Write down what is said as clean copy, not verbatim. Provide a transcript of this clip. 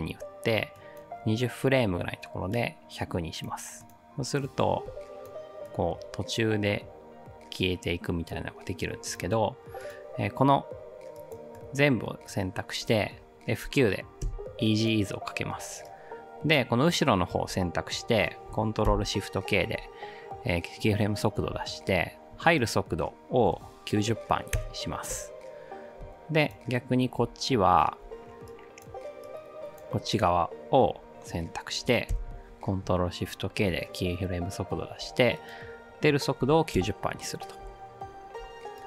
に打って20フレームぐらいのところで100にします。そうするとこう途中で消えていくみたいなのができるんですけど、この全部を選択して F9 で Easy Ease をかけます。でこの後ろの方を選択して Ctrl+Shift+K で、キーフレーム速度を出して入る速度を 90% にします。で逆にこっちはこっち側を選択して Ctrl+Shift+K でキーフレーム速度を出して出る速度を 90% にすると。